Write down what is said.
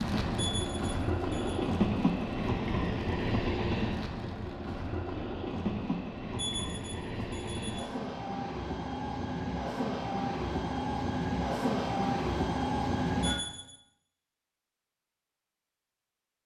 (no speech)